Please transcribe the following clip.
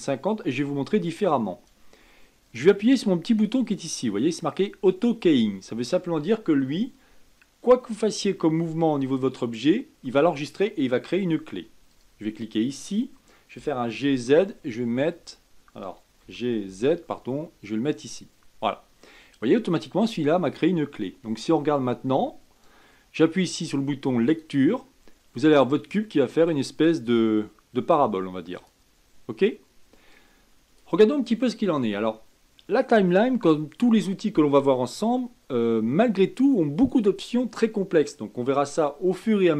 50 et je vais vous montrer différemment. Je vais appuyer sur mon petit bouton qui est ici. Vous voyez, c'est marqué Auto Keying. Ça veut simplement dire que lui, quoi que vous fassiez comme mouvement au niveau de votre objet, il va l'enregistrer et il va créer une clé. Je vais cliquer ici. Je vais faire un GZ et je vais mettre... Alors, GZ, pardon, je vais le mettre ici. Voilà. Vous voyez, automatiquement, celui-là m'a créé une clé. Donc, si on regarde maintenant, j'appuie ici sur le bouton lecture. Vous allez avoir votre cube qui va faire une espèce de parabole, on va dire. OK? Regardons un petit peu ce qu'il en est. Alors, la timeline, comme tous les outils que l'on va voir ensemble, malgré tout, ont beaucoup d'options très complexes. Donc, on verra ça au fur et à mesure.